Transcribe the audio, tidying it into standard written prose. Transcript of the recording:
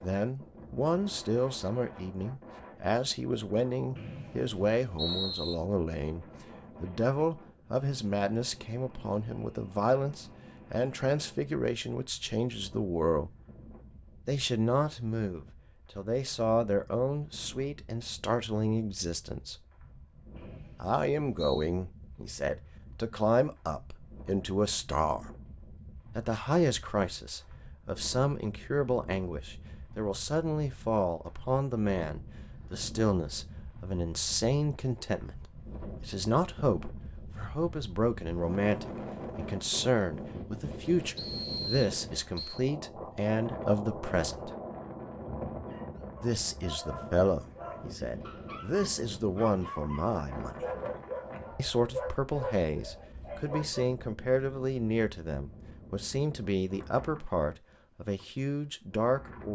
Then, one still summer evening, as he was wending his way homewards along a lane, the devil of his madness came upon him with a violence and transfiguration which changes the world. They should not move till they saw their own sweet and startling existence. "I am going," he said, "to climb up into a star." At the highest crisis of some incurable anguish there will suddenly fall upon the man the stillness of an insane contentment. It is not hope, for hope is broken and romantic and concerned with the future. This is complete and of the present. "This is the fellow," he said. "This is the one for my money." A sort of purple haze could be seen comparatively near to them, what seemed to be the upper part of a huge dark